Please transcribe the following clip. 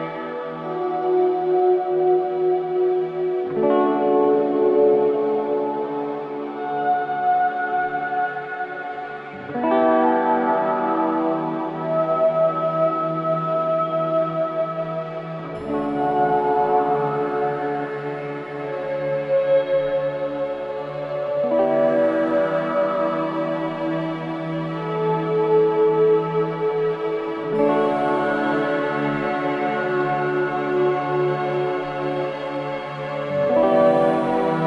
(no speech)